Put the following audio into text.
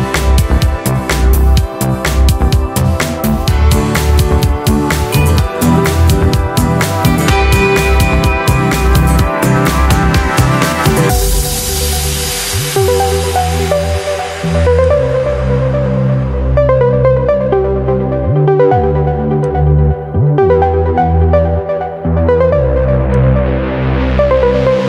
(no speech)